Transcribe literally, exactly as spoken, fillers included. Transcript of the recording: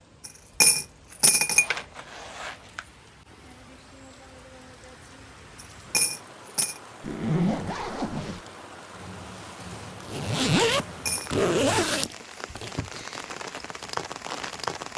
(no speech)